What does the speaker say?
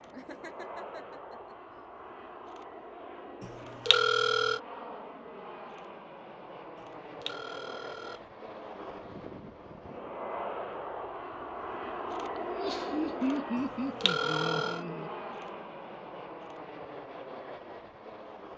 (no speech)